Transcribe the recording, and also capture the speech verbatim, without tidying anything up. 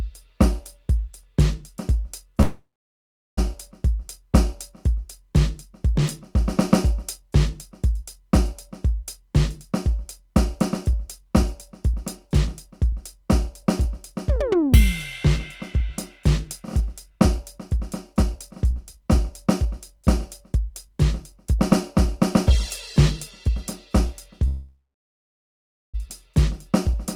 (no speech)